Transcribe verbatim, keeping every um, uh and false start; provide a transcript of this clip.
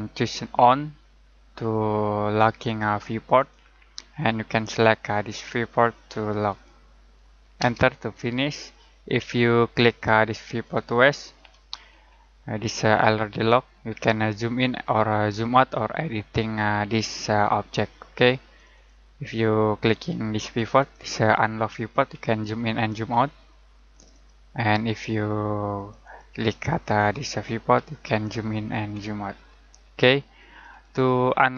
choose on to locking a viewport, and you can select uh, this viewport to lock. Enter to finish. If you click uh, this viewport twice, uh, this uh, already locked. You can uh, zoom in or uh, zoom out or editing uh, this uh, object. Okay, if you clicking this viewport, this uh, unlock viewport, you can zoom in and zoom out. And if you click at uh, this uh, viewport, you can zoom in and zoom out. Okay, to un